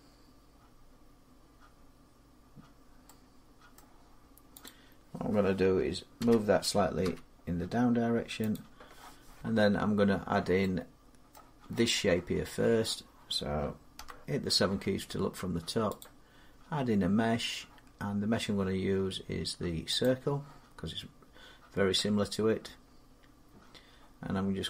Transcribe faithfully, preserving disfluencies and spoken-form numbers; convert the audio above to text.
What I'm going to do is move that slightly in the down direction, and then I'm going to add in this shape here first. So hit the seven keys to look from the top, add in a mesh, and the mesh I'm going to use is the circle because it's very similar to it, and I'm just